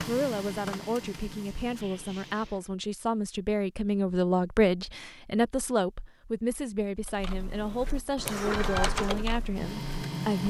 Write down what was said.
Marilla was out in the orchard picking a handful of summer apples when she saw Mr. Barry coming over the log bridge and up the slope, with Mrs. Barry beside him and a whole procession of little girls strolling after him. "I've